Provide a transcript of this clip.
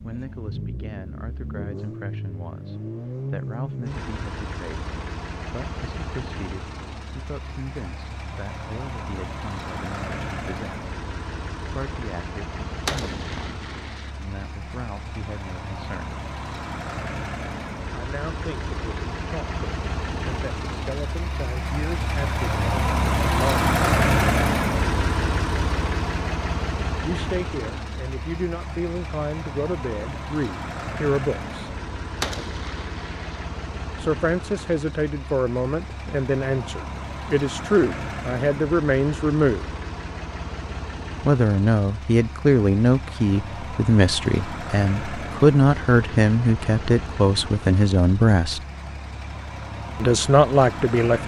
When Nicholas began, Arthur Gride's impression was that Ralph Nickleby had betrayed him, but as he proceeded, he felt convinced that all that he had come to organize and possess, partly active was permanent, and that with Ralph he had no concern. I now think it would be possible to set the skeleton down years after you stay here, and if you do not feel inclined to go to bed, read. Here are books. Sir Francis hesitated for a moment, and then answered, "It is true, I had the remains removed." Whether or no, he had clearly no key to the mystery, and could not hurt him who kept it close within his own breast. Does not like to be left